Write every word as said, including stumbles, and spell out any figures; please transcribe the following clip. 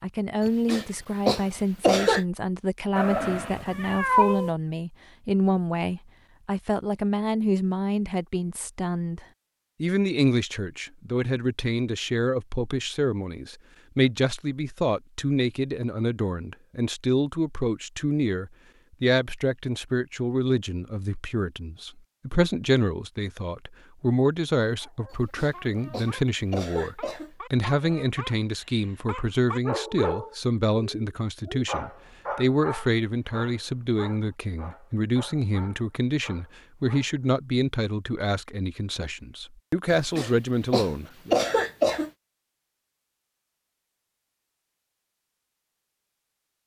I can only describe my sensations under the calamities that had now fallen on me. In one way, I felt like a man whose mind had been stunned. Even the English Church, though it had retained a share of popish ceremonies, may justly be thought too naked and unadorned, and still to approach too near the abstract and spiritual religion of the Puritans. The present generals, they thought, were more desirous of protracting than finishing the war, and having entertained a scheme for preserving still some balance in the constitution, they were afraid of entirely subduing the king and reducing him to a condition where he should not be entitled to ask any concessions. Newcastle's regiment alone